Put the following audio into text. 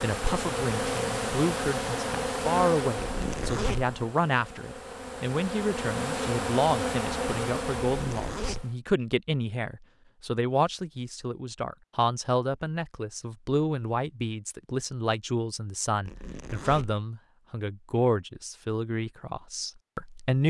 In a puff of wind, Blue Curtains got far away, so he had to run after it. And when he returned, she had long finished putting up her golden logs, and he couldn't get any hair. So they watched the geese till it was dark. Hans held up a necklace of blue and white beads that glistened like jewels in the sun. In front of them hung a gorgeous filigree cross. And